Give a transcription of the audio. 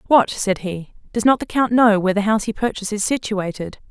"What," said he, "does not the Count know where the house he purchased is situated?"